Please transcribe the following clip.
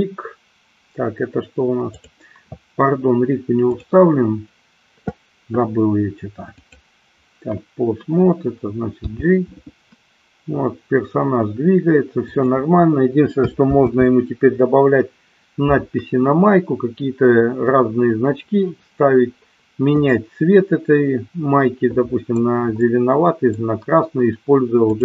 Рик. Так, это что у нас? Пардон, Рик не уставлен. Забыл я что-то. Так, постмод, это значит G. Вот, персонаж двигается, все нормально. Единственное, что можно ему теперь добавлять надписи на майку, какие-то разные значки ставить, менять цвет этой майки, допустим, на зеленоватый, на красный, используя уже